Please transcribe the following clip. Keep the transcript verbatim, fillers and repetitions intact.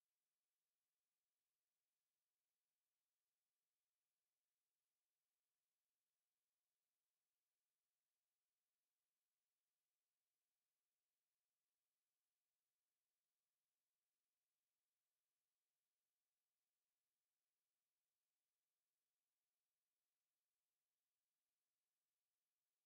(no speech)